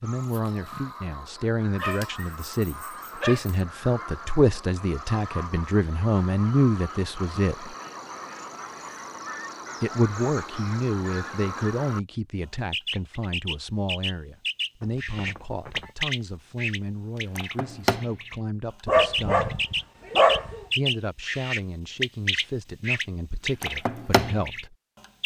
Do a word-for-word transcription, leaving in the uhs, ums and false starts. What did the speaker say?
The men were on their feet now, staring in the direction of the city. Jason had felt the twist as the attack had been driven home and knew that this was it. It would work, he knew, if they could only keep the attack confined to a small area. The napalm caught. Tongues of flame and roiling greasy smoke climbed up to the sky. He ended up shouting and shaking his fist at nothing in particular, but it helped.